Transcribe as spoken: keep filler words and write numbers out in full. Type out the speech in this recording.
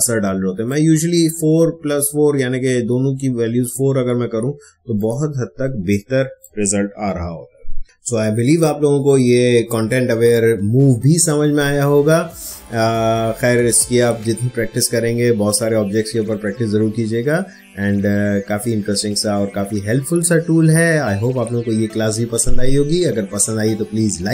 असर डाल रहे होते हैं। मैं यूजुअली फोर प्लस फोर यानी कि दोनों की वैल्यूज फोर अगर मैं करूं तो बहुत हद तक बेहतर रिजल्ट आ रहा होता है। सो आई बिलीव आप लोगों को ये कंटेंट अवेयर मूव भी समझ में आया होगा। खैर इसकी आप जितनी प्रैक्टिस करेंगे, बहुत सारे ऑब्जेक्ट्स के ऊपर प्रैक्टिस जरूर कीजिएगा एंड uh, काफ़ी इंटरेस्टिंग सा और काफ़ी हेल्पफुल सा टूल है। आई होप आप लोगों को ये क्लास भी पसंद आई होगी। अगर पसंद आई तो प्लीज़ लाइक